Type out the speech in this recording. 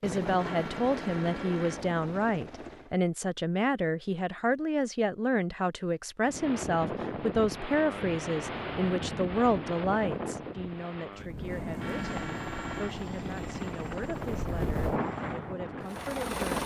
Isabel had told him that he was downright, and in such a matter he had hardly as yet learned how to express himself with those paraphrases in which the world delights. Had he known that Tregear had written, though she had not seen a word of his letter, it would have comforted her